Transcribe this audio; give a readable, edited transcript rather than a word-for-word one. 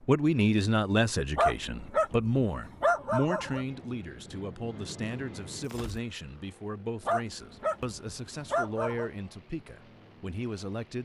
What we need is not less education, but more trained leaders to uphold the standards of civilization before both races. Was a successful lawyer in Topeka when he was elected